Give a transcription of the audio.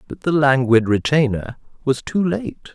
but the languid retainer was too late.